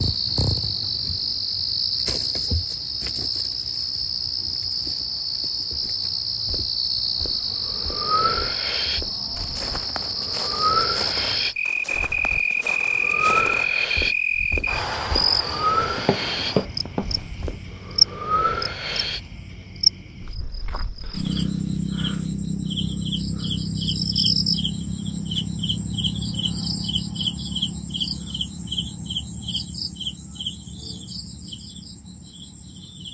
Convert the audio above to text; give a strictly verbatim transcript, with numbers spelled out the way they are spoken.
(no speech)